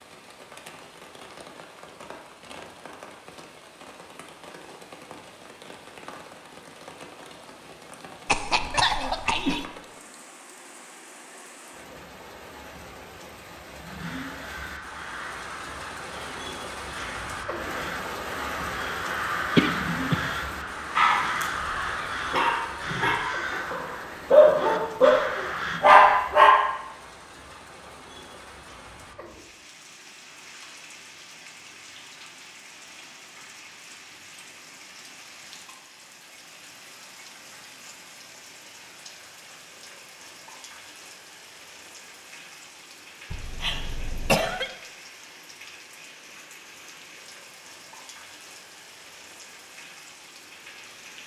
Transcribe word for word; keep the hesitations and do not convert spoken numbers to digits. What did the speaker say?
(no speech)